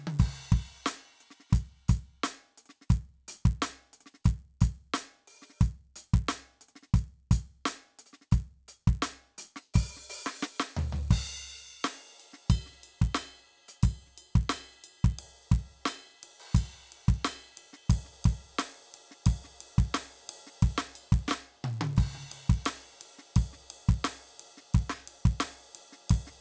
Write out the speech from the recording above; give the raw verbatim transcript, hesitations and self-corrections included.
(no speech)